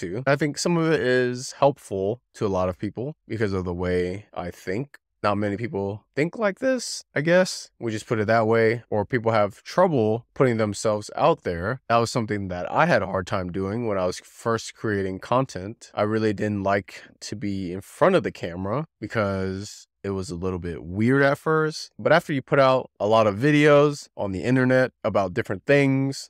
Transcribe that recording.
to. I think some of it is helpful to a lot of people because of the way I think. Not many people think like this, I guess. We just put it that way. Or people have trouble putting themselves out there. That was something that I had a hard time doing when I was first creating content. I really didn't like to be in front of the camera because it was a little bit weird at first. But after you put out a lot of videos on the internet about different things,